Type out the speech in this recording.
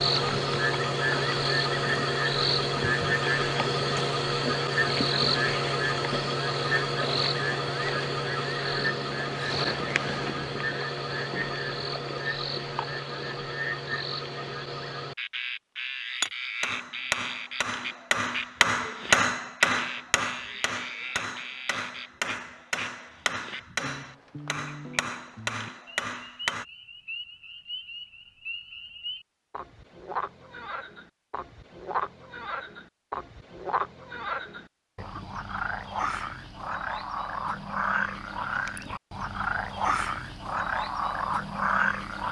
(no speech)